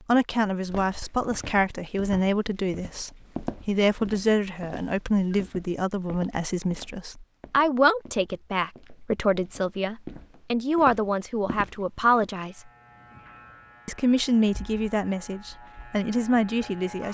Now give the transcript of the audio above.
On account of his wife's spotless character he was unable to do this. He therefore deserted her and openly lived with the other woman as his mistress. "I won't take it back," retorted Sylvia, "and you are the ones who will have to apologize." "He's commissioned me to give you that message, and it is my duty, Lizzie,